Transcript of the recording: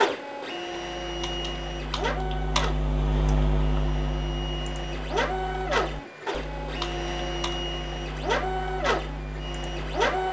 (no speech)